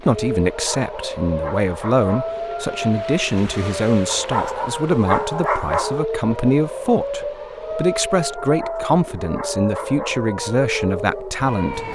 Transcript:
not even accept, in the way of loan, such an addition to his own stock as would amount to the price of a company of foot, but expressed great confidence in the future exertion of that talent